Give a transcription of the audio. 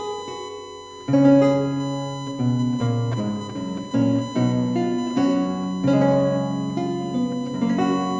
(no speech)